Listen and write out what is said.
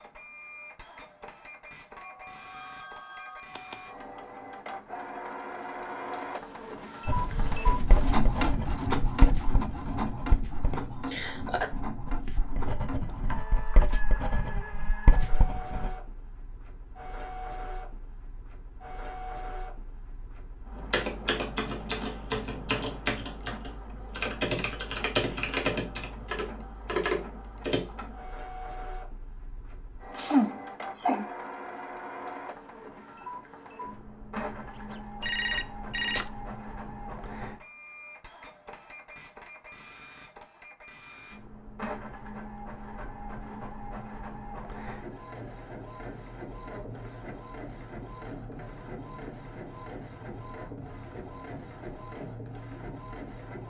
(no speech)